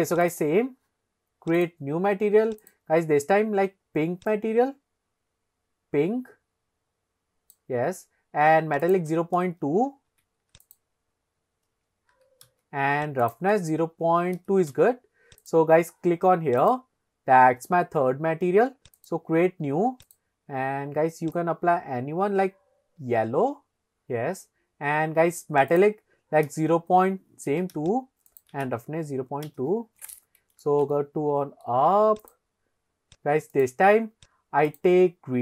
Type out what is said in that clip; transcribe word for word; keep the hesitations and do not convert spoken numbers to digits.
Okay, so guys, same, create new material. Guys, this time like pink material, pink, yes, and metallic zero point two, and roughness zero point two is good. So guys, click on here, that's my third material. So create new, and guys, you can apply anyone like yellow, yes, and guys, metallic like zero point same two, and roughness zero point two. So go to on up, guys, this time I take green.